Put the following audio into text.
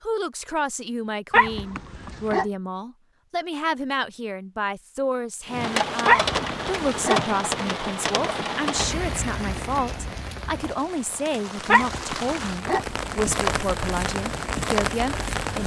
Who looks cross at you, my queen? roared the Amal. Let me have him out here, and by Thor's hand Don't look so cross at me, Prince Wolf. I'm sure it's not my fault. I could only say what the monk told me, whispered poor Pelagia. Georgia, in